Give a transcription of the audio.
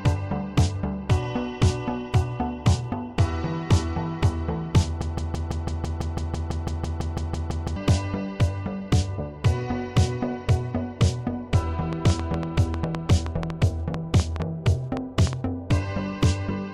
(no speech)